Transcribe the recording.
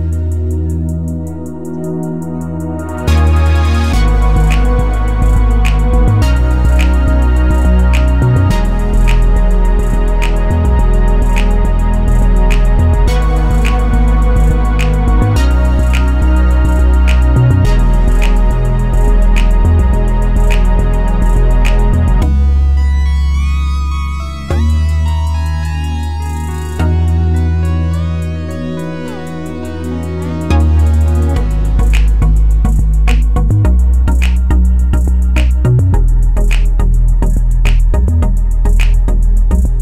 (no speech)